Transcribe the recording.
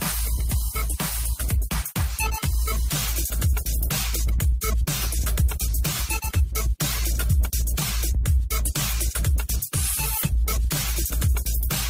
(no speech)